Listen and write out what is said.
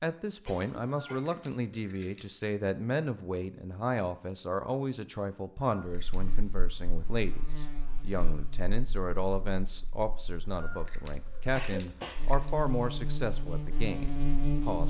At this point, I must reluctantly deviate to say that men of weight and high office are always a trifle ponderous when conversing with ladies. Young lieutenants, or at all events officers not above the rank of captain, are far more successful at the game. Pause